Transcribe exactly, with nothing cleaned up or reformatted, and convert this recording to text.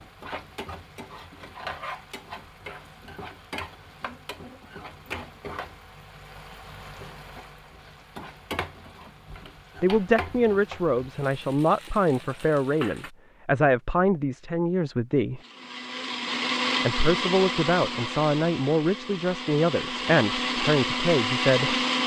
They will deck me in rich robes, and I shall not pine for fair raiment, as I have pined these ten years with thee. And Percival looked about, and saw a knight more richly dressed than the others, and, turning to Kay, he said,